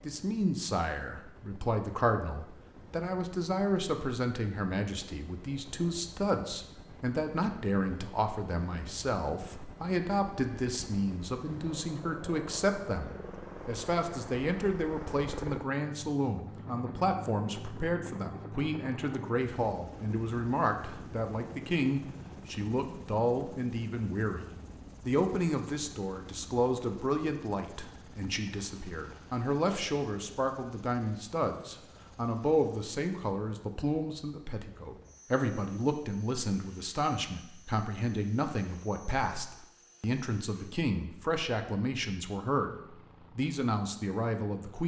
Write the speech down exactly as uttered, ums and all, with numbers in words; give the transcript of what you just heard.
"This means, sire," replied the cardinal, "that I was desirous of presenting Her Majesty with these two studs, and that not daring to offer them myself, I adopted this means of inducing her to accept them." As fast as they entered, they were placed in the grand saloon, on the platforms prepared for them. The queen entered the great hall, and it was remarked that, like the king, she looked dull and even weary. The opening of this door disclosed a brilliant light, and she disappeared. On her left shoulder sparkled the diamond studs, on a bow of the same color as the plumes in the petticoat. Everybody looked and listened with astonishment, comprehending nothing of what passed. The entrance of the king, fresh acclamations were heard. These announced the arrival of the queen.